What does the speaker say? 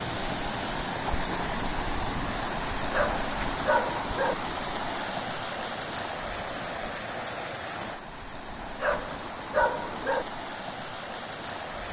(no speech)